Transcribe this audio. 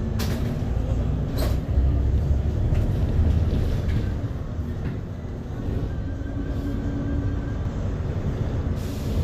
(no speech)